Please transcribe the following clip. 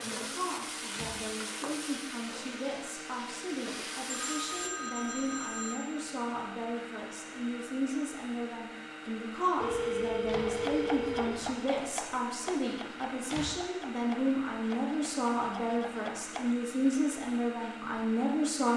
There is great country west of Sudan, a position bamboo I never saw a better first, and the reasons under them. And the cause is that there is great country west of Sudan, a position bamboo I never saw a better first, and the reasons under them I never saw